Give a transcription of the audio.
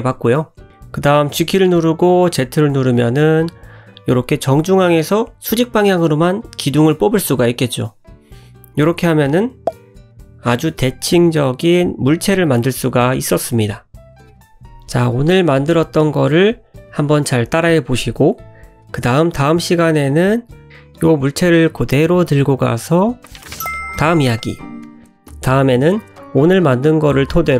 봤고요. 그 다음 G키를 누르고 Z를 누르면은 이렇게 정중앙에서 수직 방향으로만 기둥을 뽑을 수가 있겠죠. 이렇게 하면은 아주 대칭적인 물체를 만들 수가 있었습니다. 자, 오늘 만들었던 거를 한번 잘 따라해 보시고 그 다음 시간에는 이 물체를 그대로 들고 가서 다음 이야기, 다음에는 오늘 만든 거를 토대로